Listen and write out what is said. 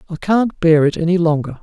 I can't bear it any longer.